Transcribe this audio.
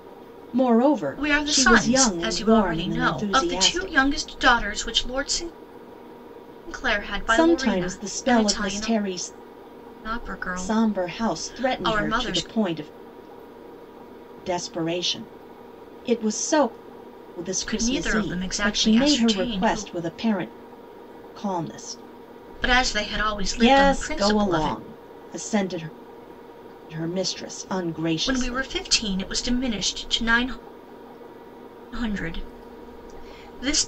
Moreover, we are the sons, young, as you already know, of the 2 youngest daughters which Lord Sinclair had by Sometimes the spell of Miss Terry's opera girl. Somber house threatened her to the point of desperation. It was so this Christmas Eve, but she made her request with apparent calmness. But as they had always lived on the principle go along, assented her mistress ungraciously. When we were 15, it was diminished to 900. This